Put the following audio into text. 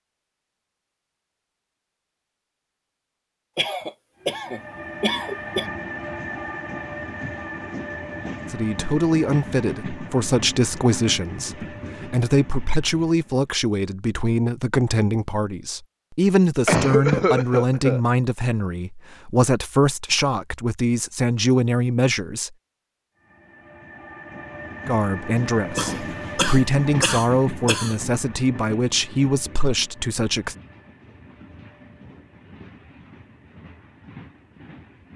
Totally unfitted for such disquisitions, and they perpetually fluctuated between the contending parties. Even the stern, unrelenting mind of Henry was at first shocked with these sanguinary measures. Garb and dress, pretending sorrow for the necessity by which he was pushed to such